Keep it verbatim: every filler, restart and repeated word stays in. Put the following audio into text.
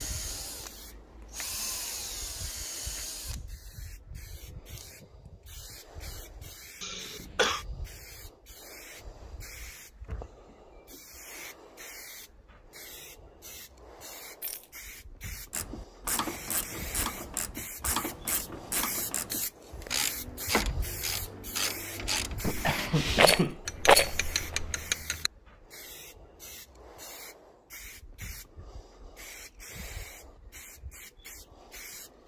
(no speech)